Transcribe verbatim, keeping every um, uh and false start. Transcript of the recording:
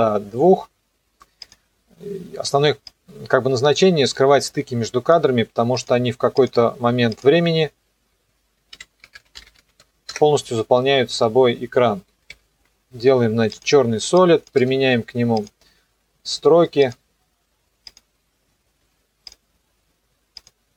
двух. Основное как бы назначение — скрывать стыки между кадрами, потому что они в какой-то момент времени полностью заполняют собой экран. Делаем, значит, черный солид, применяем к нему строки.